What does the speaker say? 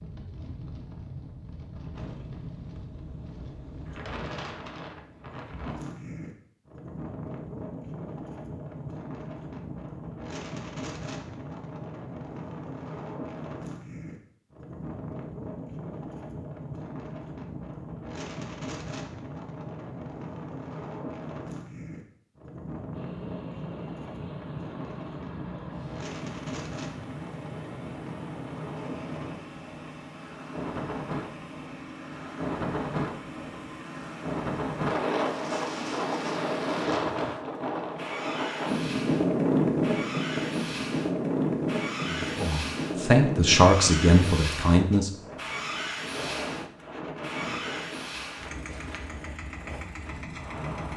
Thank the sharks again for their kindness.